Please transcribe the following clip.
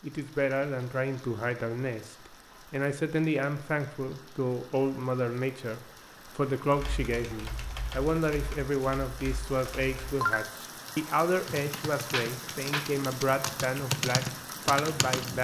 it is better than trying to hide our nest, and I certainly am thankful to old Mother Nature for the cloak she gave me. I wonder if every one of these 12 eggs will hatch. The outer edge was gray, then came a broad band of black, followed by